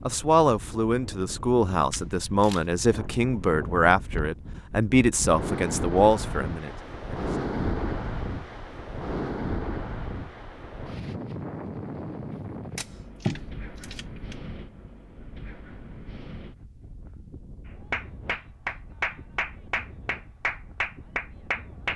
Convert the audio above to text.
A swallow flew into the schoolhouse at this moment as if a kingbird were after it, and beat itself against the walls for a minute.